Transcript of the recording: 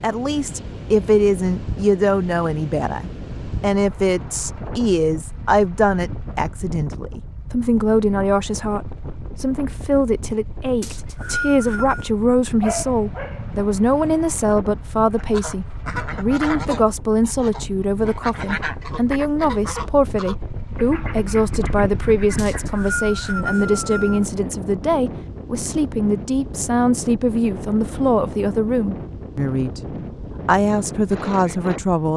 At least if it isn't, you don't know any better. And if it is, I've done it accidentally. Something glowed in Alyosha's heart. Something filled it till it ached. Tears of rapture rose from his soul. There was no one in the cell but Father Pacey, reading the gospel in solitude over the coffin, and the young novice, Porphyry, who, exhausted by the previous night's conversation and the disturbing incidents of the day, was sleeping the deep, sound sleep of youth on the floor of the other room. Marguerite, I asked her the cause of her trouble